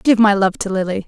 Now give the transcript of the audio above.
Give my love to Lily.